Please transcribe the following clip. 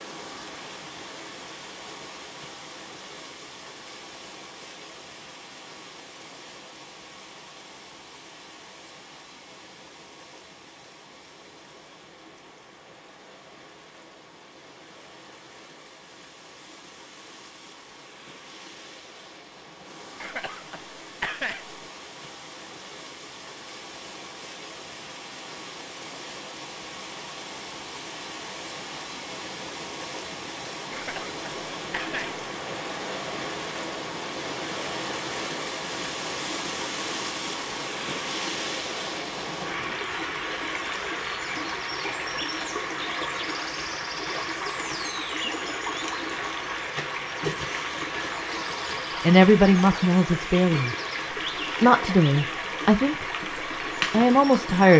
And everybody must know this failing. Not today. I think I am almost tired